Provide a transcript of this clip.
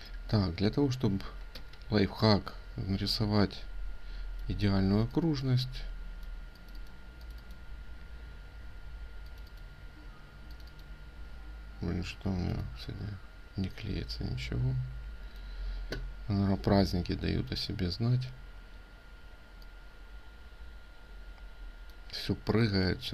Так, для того, чтобы лайфхак нарисовать идеальную окружность, блин, что у меня сегодня не клеится ничего. Наверное, праздники дают о себе знать. Все прыгает, все